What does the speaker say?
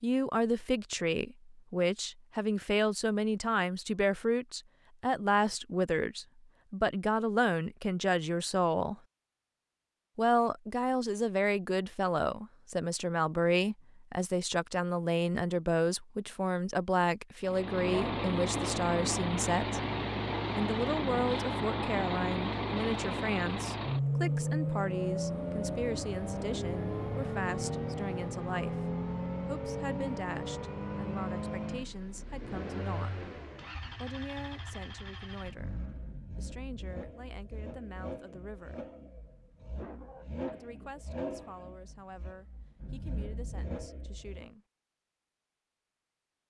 You are the fig tree, which, having failed so many times to bear fruit, at last withered. But God alone can judge your soul." "Well, Giles is a very good fellow," said Mr. Melbury, as they struck down the lane under boughs which formed a black filigree in which the stars seemed set. "In the little world of Fort Caroline, miniature France, cliques and parties, conspiracy and sedition were fast stirring into life. Hopes had been dashed, and wild expectations had come to naught. Laudonnière sent to reconnoiter. The stranger lay anchored at the mouth of the river. At the request of his followers, however, he commuted the sentence to shooting.